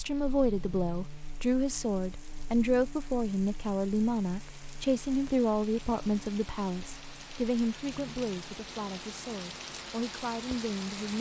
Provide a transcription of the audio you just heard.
Tristram avoided the blow, drew his sword, and drove before him the cowardly monarch, chasing him through all the apartments of the palace, giving him frequent blows with the flat of his sword, while he cried in vain to his